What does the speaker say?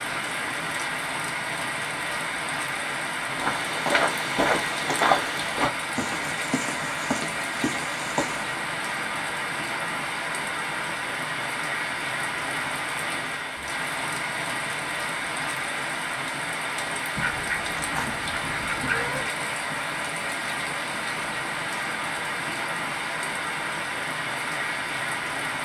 (no speech)